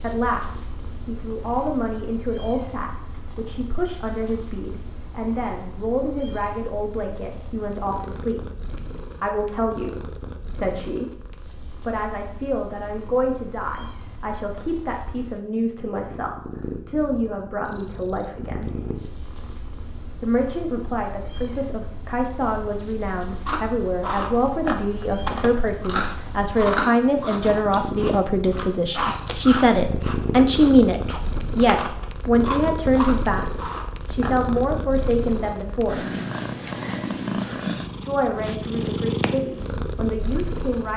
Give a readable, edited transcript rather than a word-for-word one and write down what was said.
At last he threw all the money into an old sack, which he pushed under his bead, and then, rolled in his ragged old blanket, he went off to sleep. "I will tell you," said she, "but as I feel that I am going to die, I shall keep that piece of news to myself till you have brought me to life again." The merchant replied that the Princess of Khaistan was renowned everywhere as well for the beauty of her person as for the kindness and generosity of her disposition. She said it, and she meant it. Yet, when he had turned his back, she felt more forsaken than before. Joy rang through the great city when the youth came riding